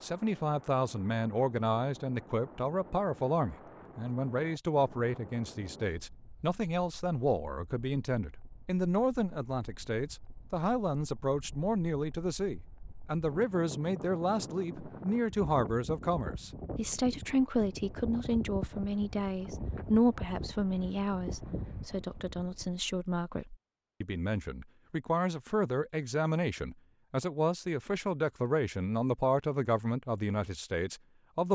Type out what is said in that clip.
75,000 men organized and equipped are a powerful army, and when raised to operate against these states, nothing else than war could be intended. In the northern Atlantic states, the highlands approached more nearly to the sea, and the rivers made their last leap near to harbors of commerce. This state of tranquility could not endure for many days, nor perhaps for many hours, so Dr. Donaldson assured Margaret. Being mentioned requires a further examination, as it was the official declaration on the part of the government of the United States